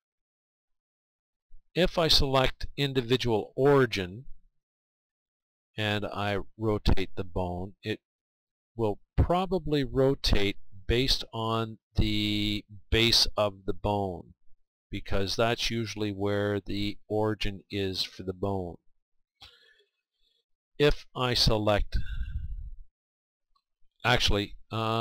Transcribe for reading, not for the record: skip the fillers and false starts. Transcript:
If I select individual origin and I rotate the bone, it will probably rotate based on the base of the bone, because that's usually where the origin is for the bone. If I select, actually,